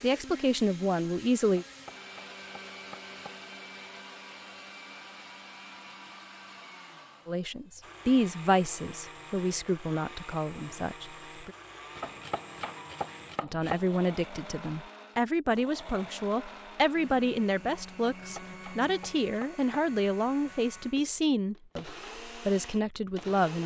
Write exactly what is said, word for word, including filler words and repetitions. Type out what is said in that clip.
The explication of one will easily relations. These vices, for we scruple not to call them such, on everyone addicted to them. Everybody was punctual, everybody in their best looks, not a tear and hardly a long face to be seen, but is connected with love and